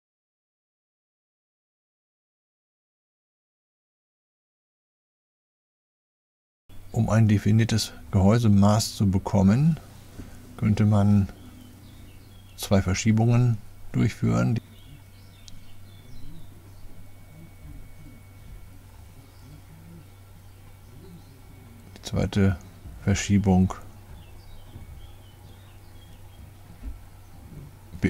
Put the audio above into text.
Um ein definiertes Gehäusemaß zu bekommen, könnte man 2 Verschiebungen durchführen. Die zweite Verschiebung